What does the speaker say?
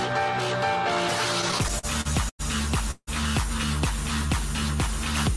(no speech)